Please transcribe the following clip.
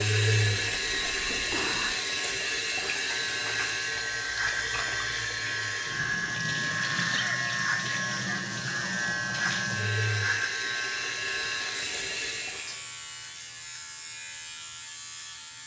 (no speech)